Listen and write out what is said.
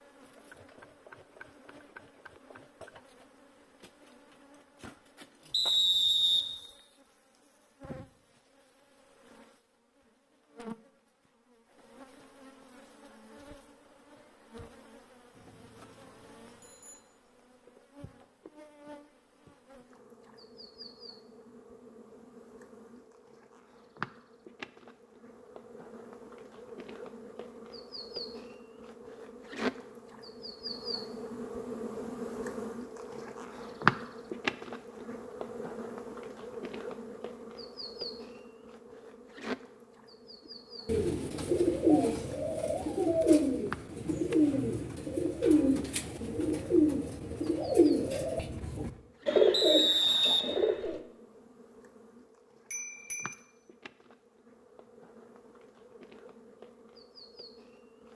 (no speech)